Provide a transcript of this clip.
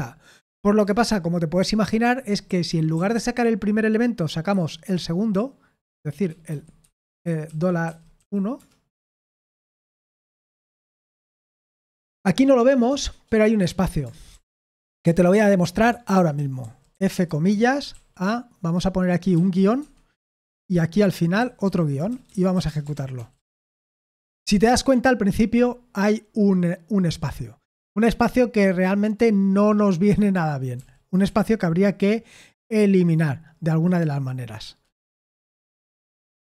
Por lo que pasa, como te puedes imaginar, es que si en lugar de sacar el primer elemento sacamos el segundo, es decir, el $1, aquí no lo vemos, pero hay un espacio que te lo voy a demostrar ahora mismo. F comillas A, vamos a poner aquí un guión y aquí al final otro guión y vamos a ejecutarlo. Si te das cuenta, al principio hay un espacio. Un espacio que realmente no nos viene nada bien. Un espacio que habría que eliminar de alguna de las maneras.